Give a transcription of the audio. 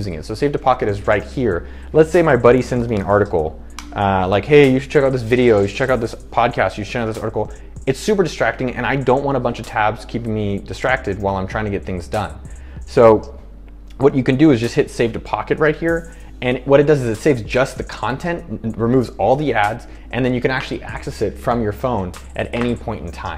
using it. So Save to Pocket is right here. Let's say my buddy sends me an article like, hey, you should check out this video, you should check out this podcast, you should check out this article. It's super distracting and I don't want a bunch of tabs keeping me distracted while I'm trying to get things done. So what you can do is just hit Save to Pocket right here. And what it does is it saves just the content, removes all the ads, and then you can actually access it from your phone at any point in time.